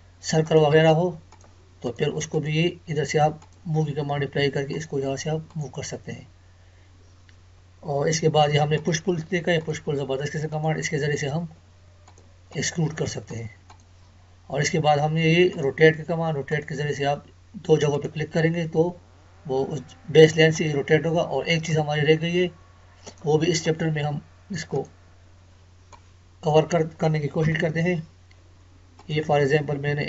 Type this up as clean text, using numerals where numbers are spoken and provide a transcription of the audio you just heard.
Circle वगैरह हो तो फिर उसको भी इधर से आप मूव की कमांड अप्लाई करके इसको यहाँ से आप मूव कर सकते हैं। और इसके बाद ये हमने पुश पुल देखा है, पुश पुल ज़बरदस्त किस्म कमांड, इसके ज़रिए से हम एक्सक्लूड कर सकते हैं। और इसके बाद हमने ये रोटेट की कमांड, रोटेट के ज़रिए से आप 2 जगहों पे क्लिक करेंगे तो वो उस बेस लाइन से रोटेट होगा। और एक चीज़ हमारी रह गई है, वो भी इस चैप्टर में हम इसको कवर करने की कोशिश करते हैं। ये फॉर एग्जांपल मैंने